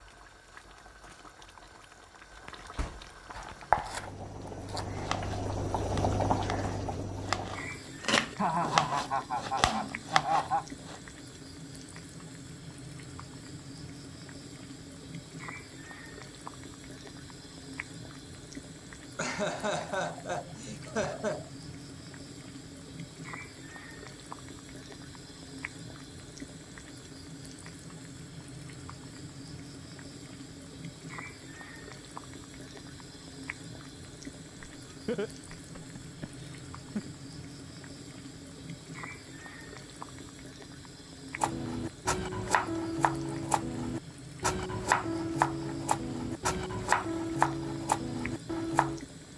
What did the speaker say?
(no speech)